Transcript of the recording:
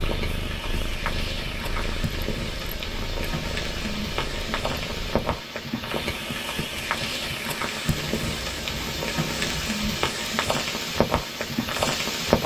(no speech)